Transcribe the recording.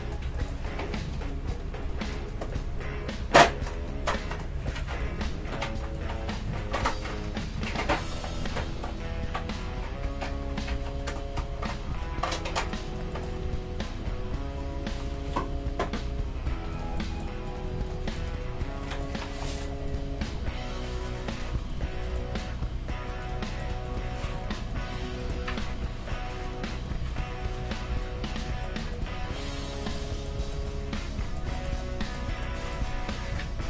(no speech)